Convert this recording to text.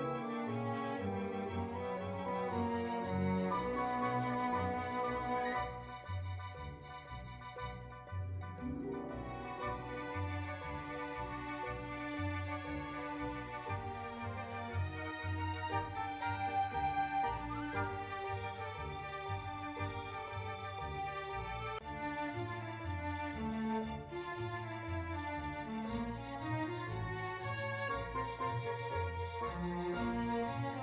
(no speech)